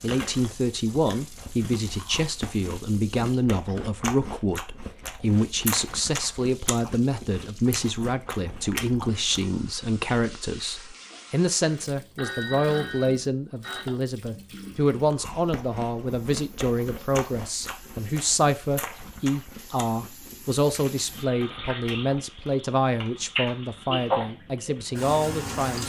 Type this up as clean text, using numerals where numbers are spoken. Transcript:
In 1831, he visited Chesterfield and began the novel of Rookwood, in which he successfully applied the method of Mrs. Radcliffe to English scenes and characters. In the centre was the royal blazon of Elizabeth, who had once honoured the hall with a visit during a progress, and whose cipher, E.R., was also displayed upon the immense plate of iron which formed the fire grate, exhibiting all the triumphs